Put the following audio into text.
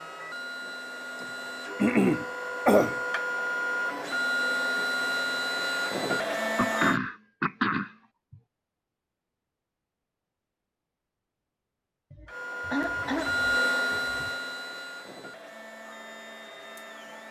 (no speech)